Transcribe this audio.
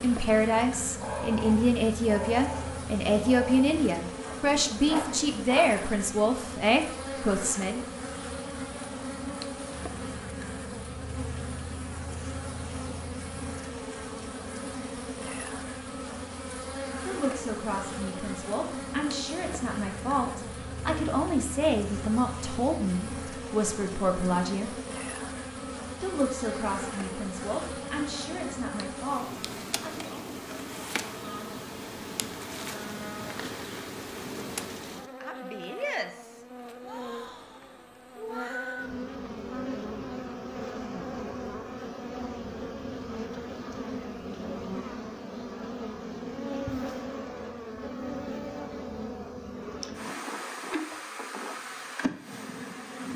In paradise, in Indian Ethiopia, in Ethiopian India. Fresh beef cheap there, Prince Wolf, eh? Quoth Smid. Don't look so cross to me, Prince Wolf. I'm sure it's not my fault. I could only say what the monk told me, whispered poor Pelagia. Don't look so cross to me, Prince Wolf. I'm sure it's not my fault.